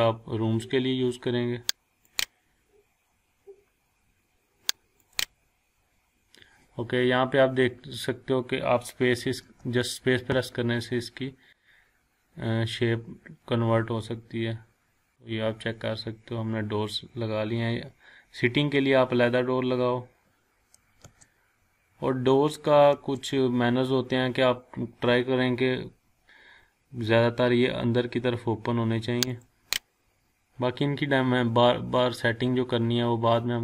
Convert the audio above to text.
आप रूम्स के लिए यूज़ करेंगे। ओके, यहाँ पे आप देख सकते हो कि आप जस्ट स्पेस प्रेस करने से इसकी शेप कन्वर्ट हो सकती है, ये आप चेक कर सकते हो। हमने डोर्स लगा लिए हैं। सीटिंग के लिए आप अलहदा डोर लगाओ। और डोर्स का कुछ मैनर्स होते हैं कि आप ट्राई करें कि ज़्यादातर ये अंदर की तरफ ओपन होने चाहिए। बाकी इनकी बार सेटिंग जो करनी है वो बाद में हम